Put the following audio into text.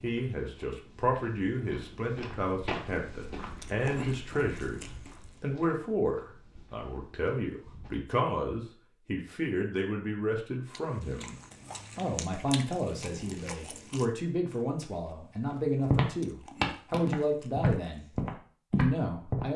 He has just proffered you his splendid palace of Hampton, and his treasures. And wherefore? I will tell you. Because he feared they would be wrested from him. Oh, my fine fellow, says he to Billy, you are too big for one swallow, and not big enough for two. How would you like to die, then? You know, I